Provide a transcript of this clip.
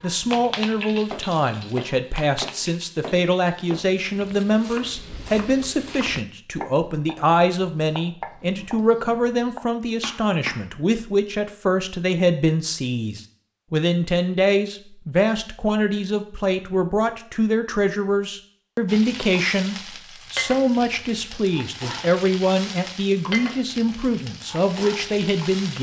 The small interval of time which had passed since the fatal accusation of the members, had been sufficient to open the eyes of many, and to recover them from the astonishment with which at first they had been seized. Within 10 days, vast quantities of plate were brought to their treasurers. Their vindication, so much displeased with every one at the egregious imprudence of which they had been